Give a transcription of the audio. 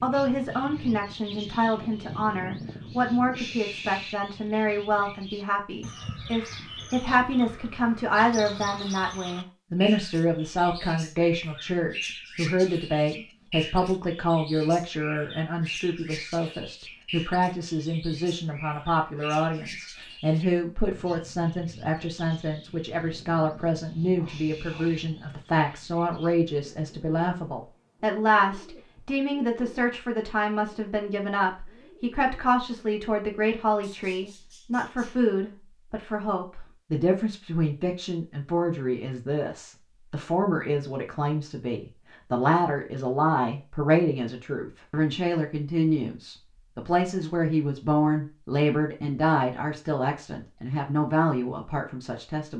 Although his own connections entitled him to honor, what more could he expect than to marry wealth and be happy, if happiness could come to either of them in that way? The minister of the South Congregational Church, who heard the debate, has publicly called your lecturer an unscrupulous sophist who practices imposition upon a popular audience, and who put forth sentence after sentence which every scholar present knew to be a perversion of the facts so outrageous as to be laughable. At last, deeming that the search for the time must have been given up, he crept cautiously toward the great holly tree, not for food, but for hope. The difference between fiction and forgery is this. The former is what it claims to be. The latter is a lie parading as a truth. Reverend Shaler continues, the places where he was born, labored, and died are still extant and have no value apart from such testimony.